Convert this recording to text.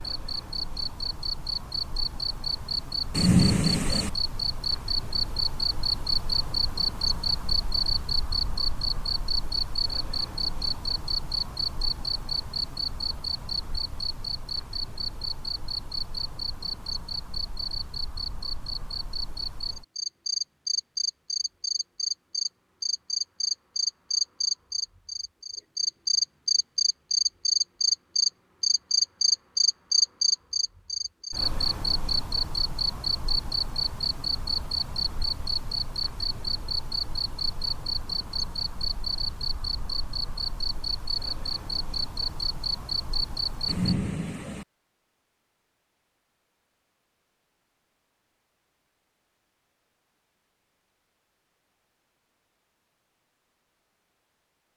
(no speech)